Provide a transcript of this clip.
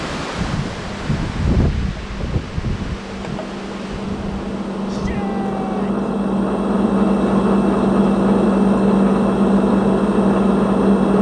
(no speech)